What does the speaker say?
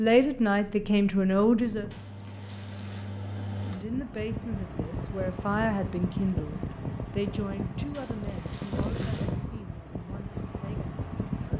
Late at night they came to an old desert, and in the basement of this, where a fire had been kindled, they joined two other men who also had seen what once Fagan's house had